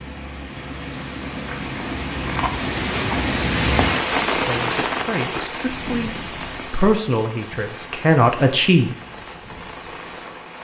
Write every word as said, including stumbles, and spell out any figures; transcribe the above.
And traits strictly personal hatreds cannot achieve.